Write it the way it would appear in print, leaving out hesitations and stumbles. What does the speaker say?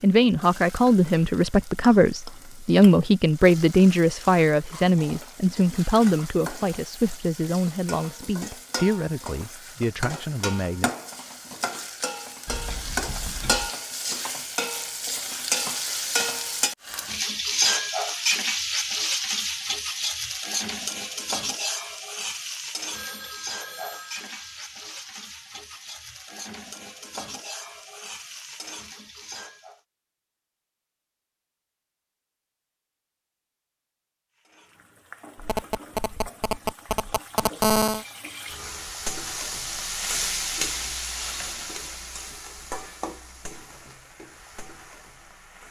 In vain Hawkeye called to him to respect the covers. The young Mohican braved the dangerous fire of his enemies, and soon compelled them to a flight as swift as his own headlong speed. Theoretically, the attraction of a magnet